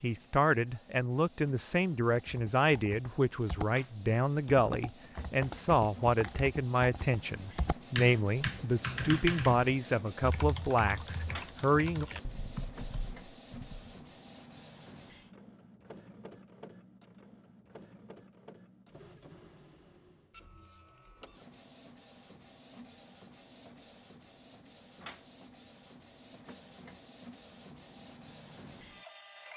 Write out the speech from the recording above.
He started and looked in the same direction as I did, which was right down the gully, and saw what had taken my attention, namely, the stooping bodies of a couple of blacks hurrying